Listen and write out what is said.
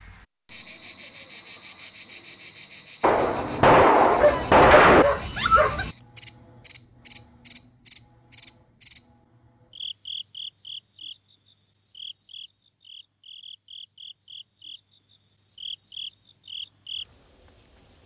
(no speech)